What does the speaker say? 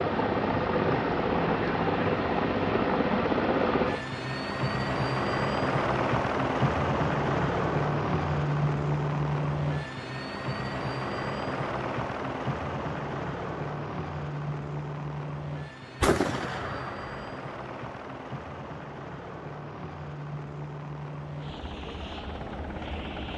(no speech)